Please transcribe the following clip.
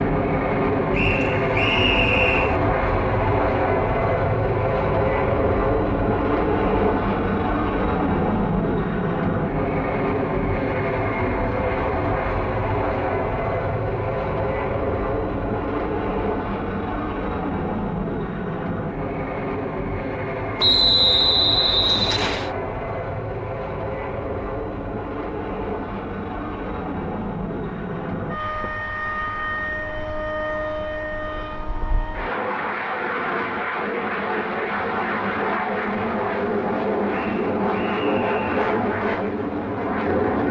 (no speech)